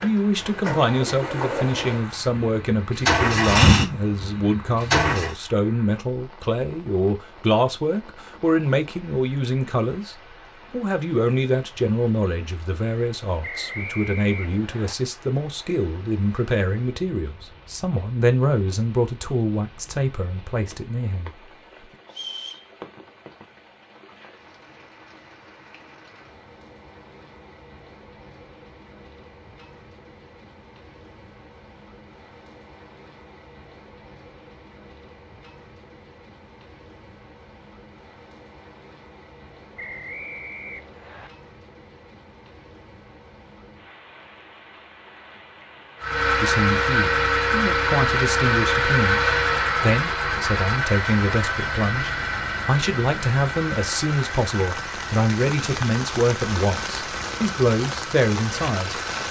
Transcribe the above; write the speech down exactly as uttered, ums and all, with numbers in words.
Do you wish to confine yourself to the finishing of some work in a particular line, as wood carving, or stone, metal, clay, or glass work, or in making or using colours? Or have you only that general knowledge of the various arts which would enable you to assist the more skilled in preparing materials?" Someone then rose and brought a tall wax taper and placed it near him. He seemed huge, and yet quite a distinguished appearance. "Then," said I, taking the desperate plunge, "I should like to have them as soon as possible, and I'm ready to commence work at once." His blows varied in size.